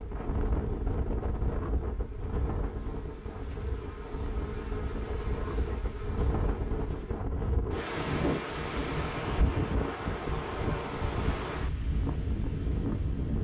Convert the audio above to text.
(no speech)